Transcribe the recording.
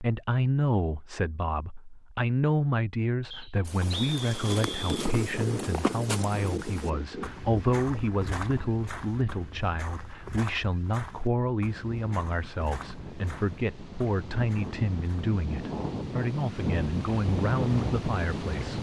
"And I know," said Bob, "I know, my dears, that when we recollect how patient and how mild he was, although he was a little child, we shall not quarrel easily among ourselves, and forget poor Tiny Tim in doing it," starting off again and going round the fireplace.